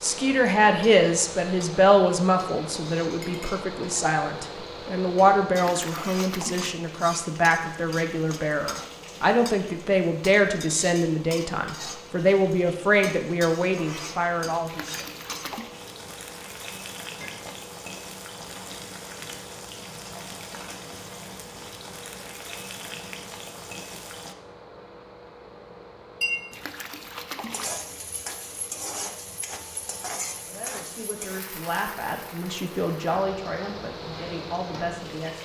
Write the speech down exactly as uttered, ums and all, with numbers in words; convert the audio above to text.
Skeeter had his, but his bell was muffled so that it would be perfectly silent, and the water barrels were hung in position across the back of their regular bearer. I don't think that they will dare to descend in the daytime, for they will be afraid that we are waiting to fire at all these things. What there is to laugh at, unless you feel jolly triumphant in getting all the best of the extra.